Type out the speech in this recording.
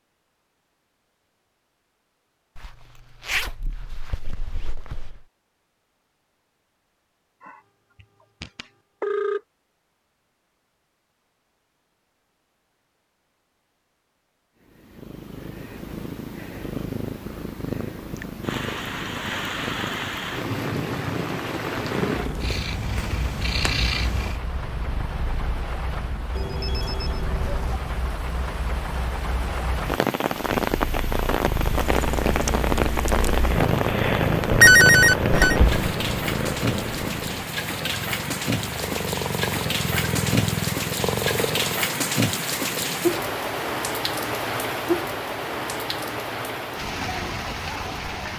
(no speech)